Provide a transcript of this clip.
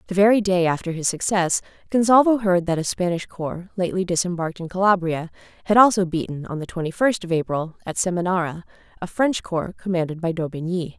The very day after his success, Gonzalvo heard that a Spanish corps, lately disembarked in Calabria, had also beaten, on the 21st of April, at Seminara, a French corps commanded by d'Aubigny.